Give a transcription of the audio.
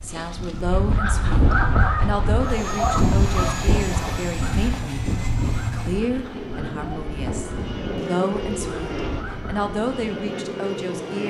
Sounds were low and sweet, and although they reached Mojo's ears very faintly, clear and harmonious, low and sweet, and although they reached Ojo's ears